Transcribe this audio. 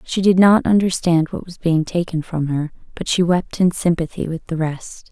She did not understand what was being taken from her, but she wept in sympathy with the rest.